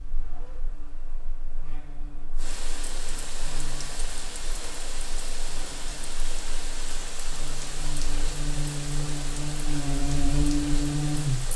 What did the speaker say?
(no speech)